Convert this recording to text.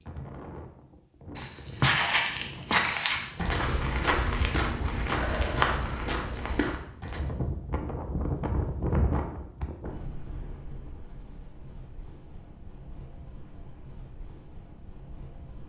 (no speech)